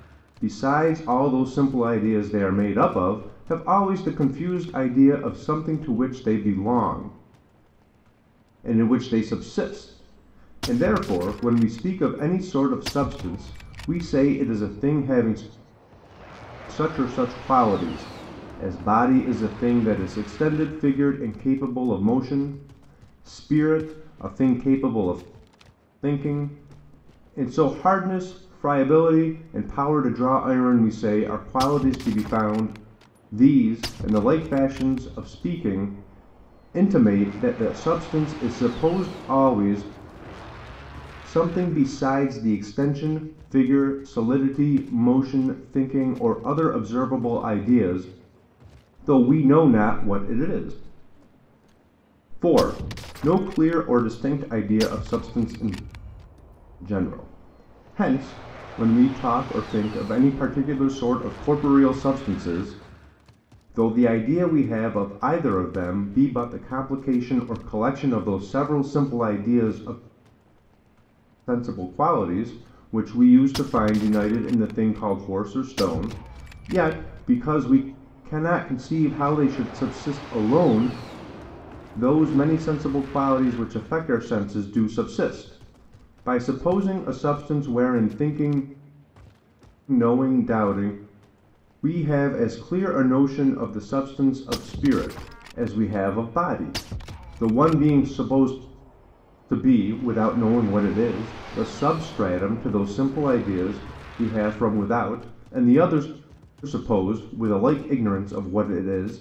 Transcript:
Besides all those simple ideas they are made up of, have always the confused idea of something to which they belong, and in which they subsist. And therefore, when we speak of any sort of substance, we say it is a thing having such or such qualities, as body is a thing that is extended, figured, and capable of motion, spirit, a thing capable of thinking, and so hardness, friability, and power to draw iron, we say, are qualities to be found. These, and the like fashions of speaking, intimate that the substance is supposed always something besides the extension, figure, solidity, motion, thinking, or other observable ideas, though we know not what it is. 4. No clear or distinct idea of substance in general. Hence, when we talk or think of any particular sort of corporeal substances, though the idea we have of either of them be but the complication or collection of those several simple ideas of sensible qualities, which we used to find united in the thing called horse or stone, yet, because we cannot conceive how they should subsist alone, those many sensible qualities which affect our senses do subsist. By supposing a substance wherein thinking, knowing, doubting, we have as clear a notion of the substance of spirit as we have of body, the one being supposed to be, without knowing what it is, the substratum to those simple ideas we have from without, and the others supposed, with a like ignorance of what it is,